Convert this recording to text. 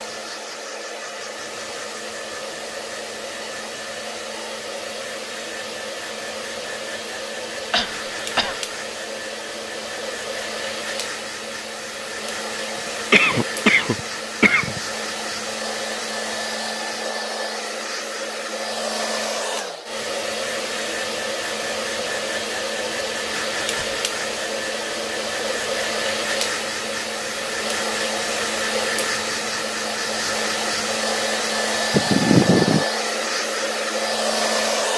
(no speech)